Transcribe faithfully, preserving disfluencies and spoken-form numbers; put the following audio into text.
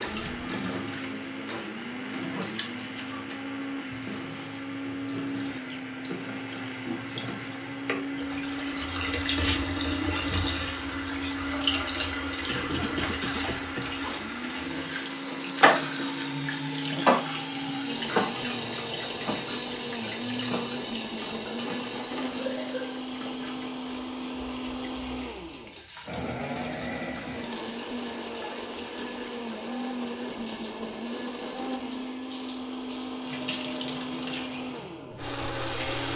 (no speech)